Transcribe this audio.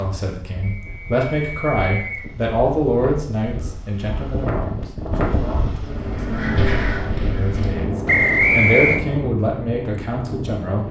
said the king, let make a cry, that all the lords, knights, and gentlemen of arms should throng into the castle in Mary's Maid, and there the king would let make a council general